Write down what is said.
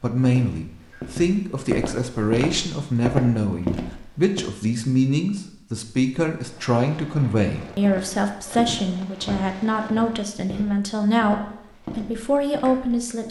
but mainly think of the exasperation of never knowing which of these meanings the speaker is trying to convey. Air of self-possession, which I had not noticed in him until now, and before he opened his lips